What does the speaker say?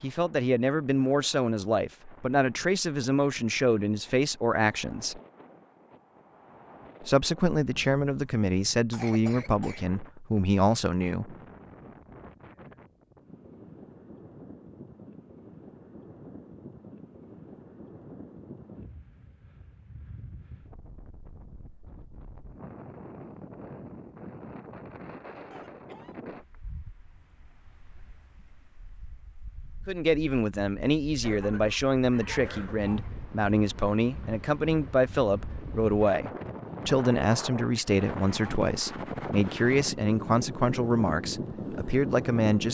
He felt that he had never been more so in his life, but not a trace of his emotion showed in his face or actions. Subsequently, the chairman of the committee said to the leading Republican, whom he also knew, couldn't get even with them any easier than by showing them the trick. He grinned, mounting his pony, and accompanied by Philip, rode away. Tilden asked him to restate it once or twice, made curious and inconsequential remarks, appeared like a man just